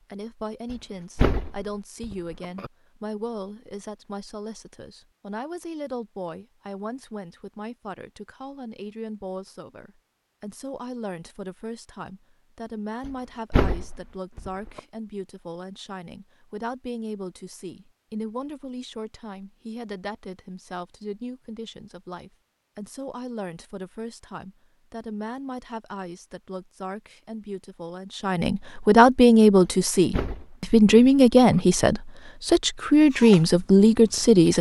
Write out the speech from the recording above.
And if by any chance I don't see you again, my will is at my solicitor's. When I was a little boy, I once went with my father to call on Adrian Bolsover, and so I learned for the first time that a man might have eyes that looked dark and beautiful and shining without being able to see. In a wonderfully short time, he had adapted himself to the new conditions of life. And so I learned for the first time that a man might have eyes that looked dark and beautiful and shining without being able to see. "I've been dreaming again," he said. "Such queer dreams of beleaguered cities